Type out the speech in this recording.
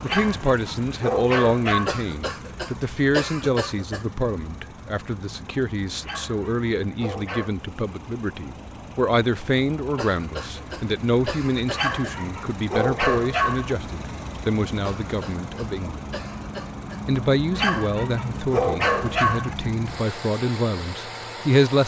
The King's partisans had all along maintained that the fears and jealousies of the Parliament, after the securities so early and easily given to public liberty, were either feigned or groundless, and that no human institution could be better poised and adjusted than was now the government of England. And by using well that authority which he had obtained by fraud and violence, he has lessened